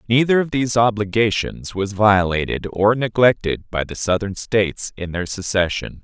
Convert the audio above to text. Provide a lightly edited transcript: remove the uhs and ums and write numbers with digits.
Neither of these obligations was violated or neglected by the Southern states in their secession.